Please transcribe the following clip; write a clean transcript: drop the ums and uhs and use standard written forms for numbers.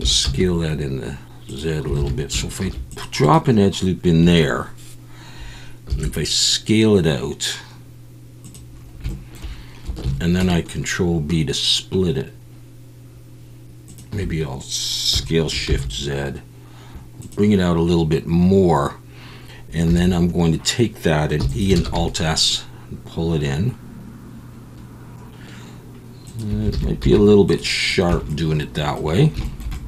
scale that in the Z a little bit. So if I drop an edge loop in there, and if I scale it out, and then I Control B to split it, maybe I'll scale Shift Z, bring it out a little bit more, and then I'm going to take that and E and Alt S and pull it in. It might be a little bit sharp doing it that way.